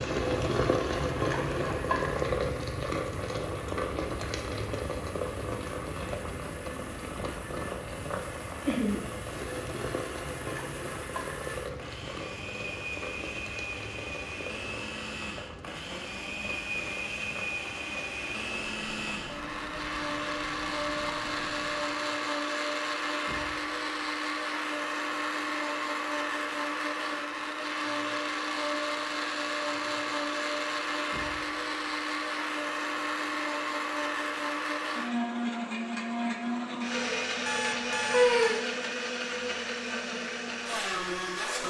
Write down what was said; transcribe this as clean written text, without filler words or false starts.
(no speech)